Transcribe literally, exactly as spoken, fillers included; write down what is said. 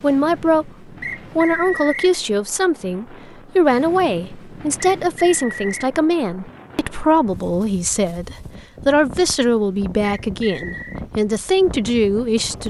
When my bro... When our uncle accused you of something, you ran away, instead of facing things like a man. It's probable, he said, that our visitor will be back again, and the thing to do is to